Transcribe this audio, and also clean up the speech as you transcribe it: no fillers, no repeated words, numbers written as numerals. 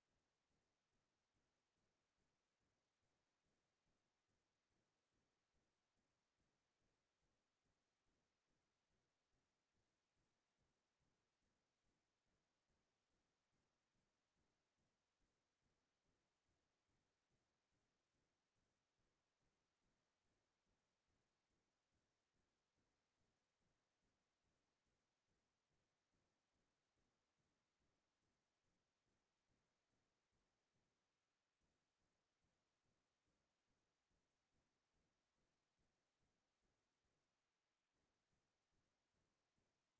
(no speech)